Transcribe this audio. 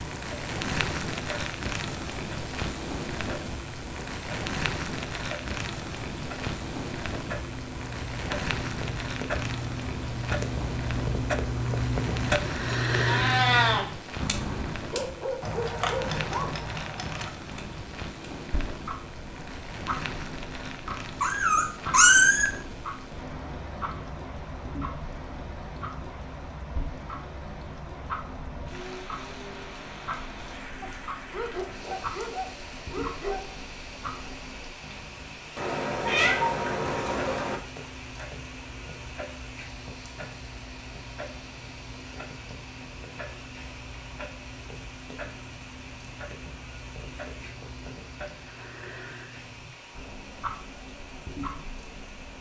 (no speech)